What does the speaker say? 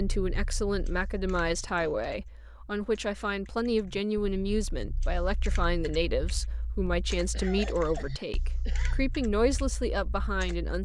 into an excellent macadamized highway, on which I find plenty of genuine amusement by electrifying the natives, whom I chance to meet or overtake. Creeping noiselessly up behind an